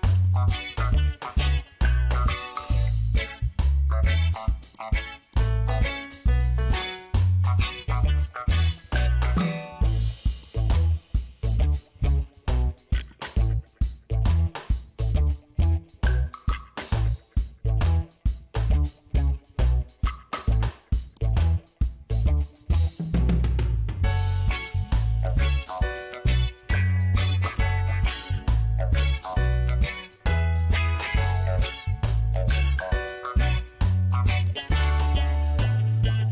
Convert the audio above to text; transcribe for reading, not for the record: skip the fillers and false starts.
(no speech)